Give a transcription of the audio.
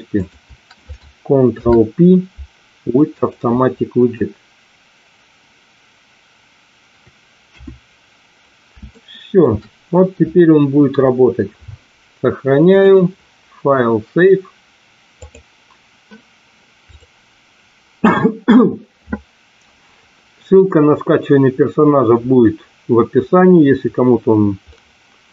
Ctrl-P with automatic widget. Все, вот теперь он будет работать. Сохраняю, файл save. Ссылка на скачивание персонажа будет в описании, если кому-то он